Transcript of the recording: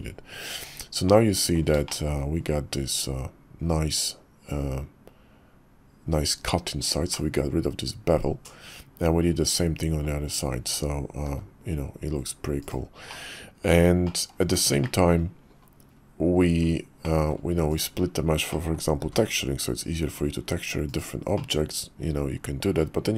it. So now you see that we got this nice cut inside, so we got rid of this bevel, and we did the same thing on the other side. So you know, it looks pretty cool. And at the same time, we split the mesh for example texturing, so it's easier for you to texture different objects. You know, you can do that, but then